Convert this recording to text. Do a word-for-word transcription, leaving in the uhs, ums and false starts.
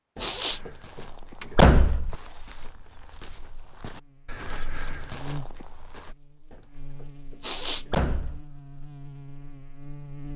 (no speech)